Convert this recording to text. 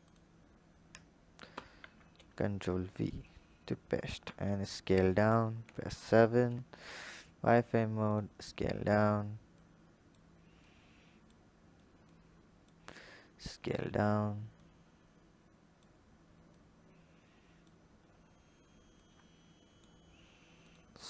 Ctrl V to paste, and scale down, press 7, Wi-Fi mode, scale down, scale down,